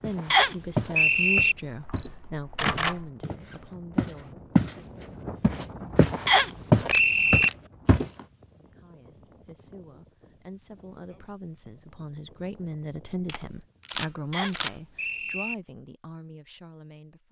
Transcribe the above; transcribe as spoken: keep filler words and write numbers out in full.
Then she bestowed Neustria, now called Normandy, upon Bedor. Caius, Hisua, and several other provinces upon his great men that attended him, Agramante, driving the army of Charlemagne before